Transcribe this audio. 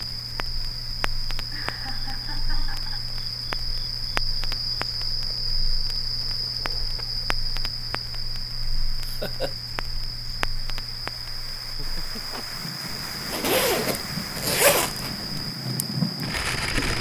(no speech)